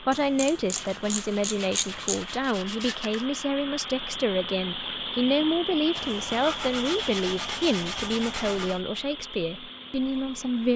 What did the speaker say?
but I noticed that when his imagination cooled down, he became Miserrimus Dexter again. He no more believed himself than we believed him to be Napoleon or Shakespeare. You know some